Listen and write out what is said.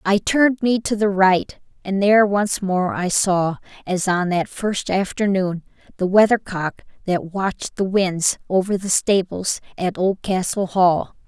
I turned me to the right, and there once more I saw, as on that first afternoon, the weathercock that watched the winds over the stables at Oldcastle Hall.